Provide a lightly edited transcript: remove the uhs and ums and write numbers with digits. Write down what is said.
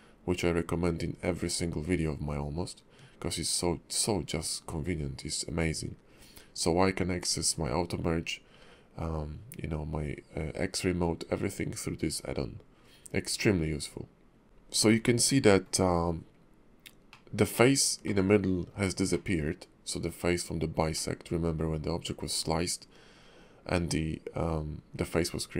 which I recommend in every single video of mine almost, because it's so just convenient. It's amazing. So I can access my auto merge, you know, my X-ray mode, everything through this add-on. Extremely useful. So you can see that the face in the middle has disappeared. So the face from the bisect, remember when the object was sliced and the face was created.